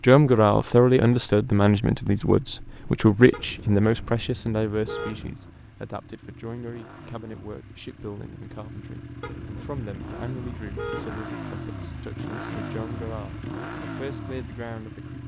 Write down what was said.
Joam Garral thoroughly understood the management of these woods, which were rich in the most precious and diverse species, adapted for joinery, cabinet work, shipbuilding and carpentry, and from them he annually drew considerable profits. Instructions of Joam Garral first cleared the ground of the